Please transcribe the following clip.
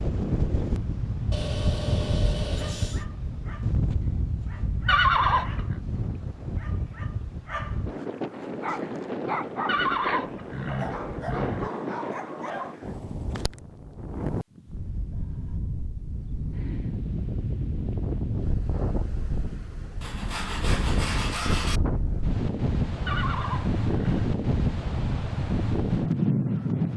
(no speech)